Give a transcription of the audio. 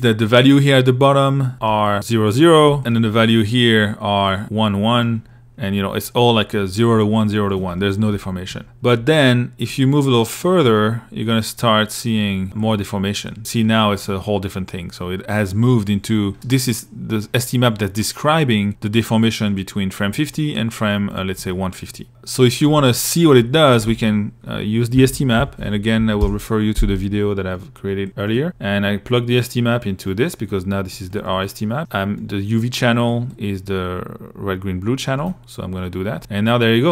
that the value here at the bottom are 0, 0, and then the value here are 1, 1. And you know, it's all like a 0 to 1, 0 to 1. There's no deformation. But then if you move a little further, you're going to start seeing more deformation. See, now it's a whole different thing. So it has moved into, this is the STMap that's describing the deformation between frame 50 and frame, let's say 150. So if you want to see what it does, we can use the STMap. And again, I will refer you to the video that I've created earlier. And I plug the STMap into this because now this is our STMap. The UV channel is the red, green, blue channel. So I'm going to do that. And now there you go.